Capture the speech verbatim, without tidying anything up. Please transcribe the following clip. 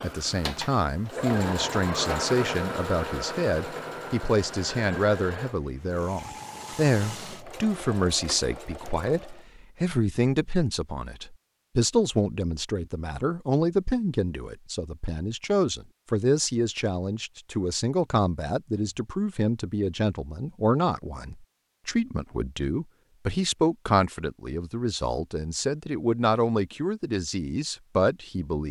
At the same time, feeling a strange sensation about his head, he placed his hand rather heavily thereon. "There, do for mercy's sake be quiet. Everything depends upon it. Pistols won't demonstrate the matter, only the pen can do it, so the pen is chosen. For this he is challenged to a single combat that is to prove him to be a gentleman or not one. Treatment would do." But he spoke confidently of the result, and said that it would not only cure the disease, but, he believed,